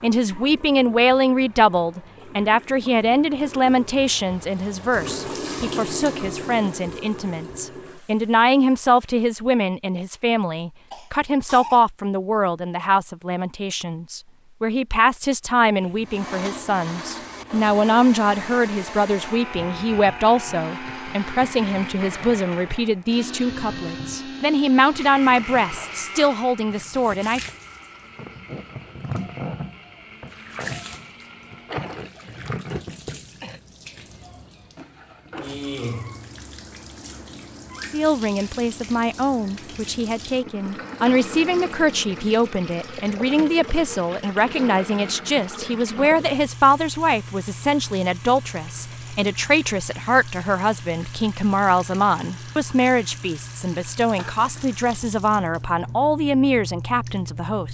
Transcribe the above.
and his weeping and wailing redoubled. And after he had ended his lamentations and his verse, he forsook his friends and intimates, and denying himself to his women and his family, cut himself off from the world in the house of lamentations, where he passed his time in weeping for his sons. Now when Amjad heard his brothers weeping, he wept also, and pressing him to his bosom, repeated these 2 couplets. Then he mounted on my breast, still holding the sword, and I seal ring in place of my own, which he had taken. On receiving the kerchief, he opened it, and reading the epistle and recognizing its gist, he was aware that his father's wife was essentially an adulteress and a traitress at heart to her husband, King Kamar al-Zaman. Was marriage feasts and bestowing costly dresses of honor upon all the emirs and captains of the host.